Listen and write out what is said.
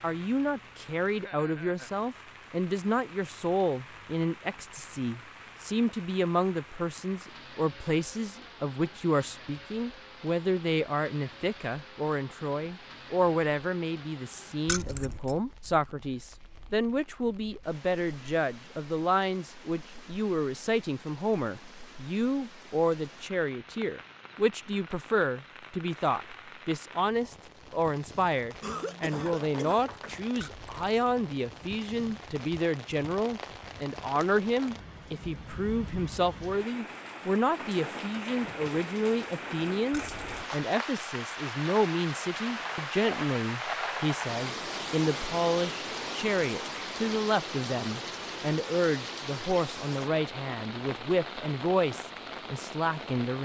Are you not carried out of yourself? And does not your soul, in an ecstasy, seem to be among the persons or places of which you are speaking, whether they are in Ithaca or in Troy, or whatever may be the scene of the poem? Socrates. Then which will be a better judge of the lines which you were reciting from Homer, you or the charioteer? Which do you prefer to be thought, dishonest or inspired? And will they not choose Ion the Ephesian to be their general, and honor him if he prove himself worthy? Were not the Ephesians originally Athenians? And Ephesus is no mean city. Gentling, he says, in the polished chariot to the left of them, and urged the horse on the right hand with whip and voice, and slackened the